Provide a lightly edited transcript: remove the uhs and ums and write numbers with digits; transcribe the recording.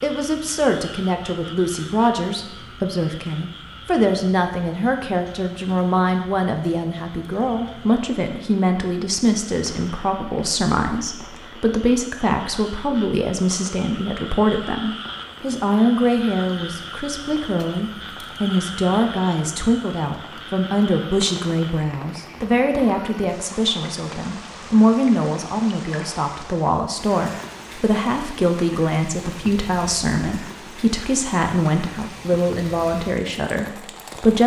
It was absurd to connect her with Lucy Rogers, observed Kenny, for there's nothing in her character to remind one of the unhappy girl. Much of it he mentally dismissed as improbable surmise, but the basic facts were probably as Mrs. Danby had reported them. His iron-gray hair was crisply curly, and his dark eyes twinkled out from under bushy gray brows. The very day after the exhibition was open, the Morgan Knowles automobile stopped at the Wallace store. With a half-guilty glance at the futile sermon, he took his hat and went out, little involuntary shudder. But